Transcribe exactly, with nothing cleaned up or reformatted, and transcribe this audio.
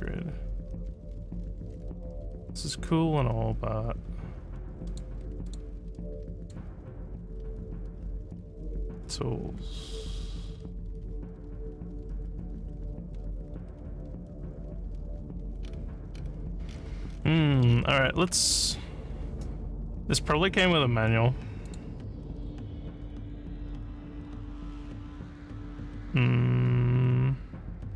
Grid. This is cool and all, but tools. Hmm, alright, let's... This probably came with a manual. Hmm...